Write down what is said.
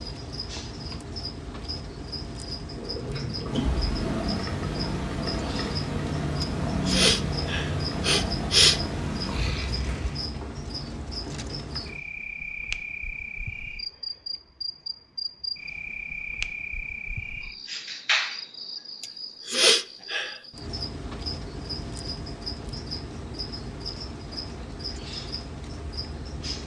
(no speech)